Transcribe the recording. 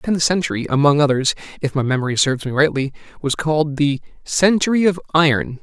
10th century, among others, if my memory serves me rightly, was called the Century of Iron.